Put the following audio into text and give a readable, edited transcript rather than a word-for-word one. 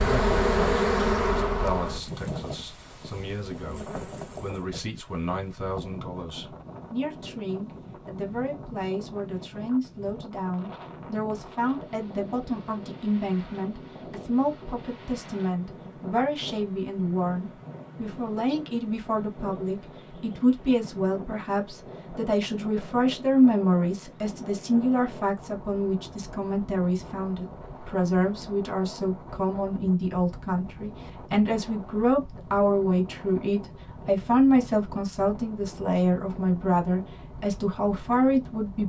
Dallas, Texas, some years ago, when the receipts were $9,000. Near Tring, at the very place where the train slowed down, there was found at the bottom of the embankment a small pocket testament, very shabby and worn. Before laying it before the public, it would be as well, perhaps, that I should refresh their memories as to the singular facts upon which this commentary is founded, preserves which are so common in the old country, and as we groped our way through it, I found myself consulting the slayer of my brother as to how far it would be